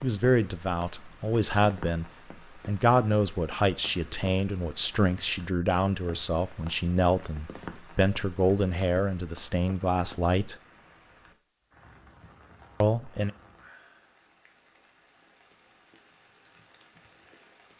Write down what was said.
He was very devout, always had been, and God knows what heights she attained and what strength she drew down to herself when she knelt and bent her golden hair into the stained glass light. And